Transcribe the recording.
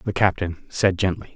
the captain said gently.